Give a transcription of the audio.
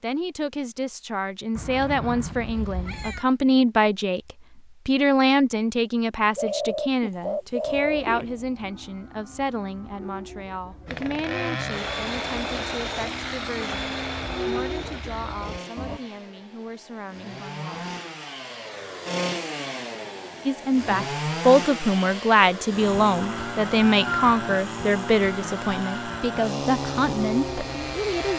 Then he took his discharge and sailed at once for England, accompanied by Jake, Peter Lambton, taking a passage to Canada to carry out his intention of settling at Montreal. The commander-in-chief then attempted to effect diversion in order to draw off some of the enemy who were surrounding Cornwallis. These, in fact, both of whom were glad to be alone, that they might conquer their bitter disappointment. Speak of the continent, really it is